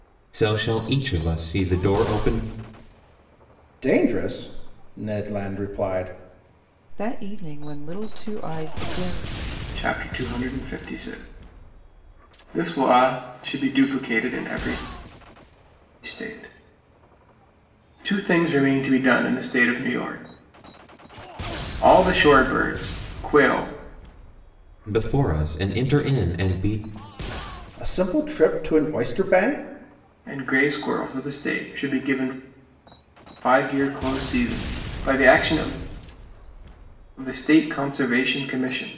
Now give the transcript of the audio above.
So shall each of us see the door open. Dangerous? Ned Land replied. That evening when Little Two Eyes began... Chapter 256. This law should be duplicated in every state. 2 things remain to be done in the state of New York. All the shorebirds, quail, before us and enter in and be... A simple trip to an oyster bank? And gray squirrels of the state should be given 5-year closed seasons by the action of the State Conservation Commission.